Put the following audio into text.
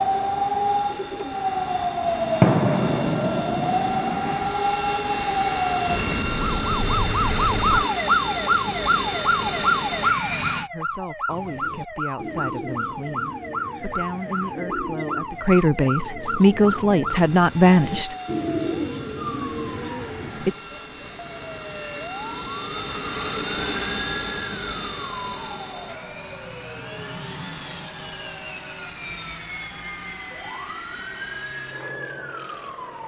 Herself always kept the outside of them clean. But down in the earth glow at the crater base, Miko's lights had not vanished.